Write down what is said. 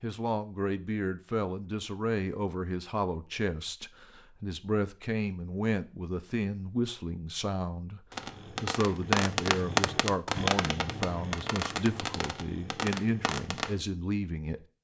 His long gray beard fell in disarray over his hollow chest, and his breath came and went with a thin whistling sound, as though the damp air of this dark morning found as much difficulty in entering as in leaving it.